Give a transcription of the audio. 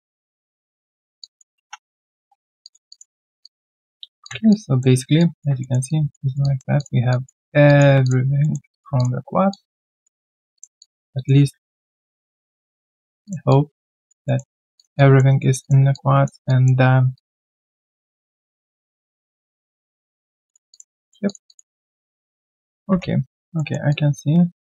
Okay, so basically, as you can see, it's like that. We have everything from the quad. At least I hope that everything is in the quad, and yep. Okay, I can see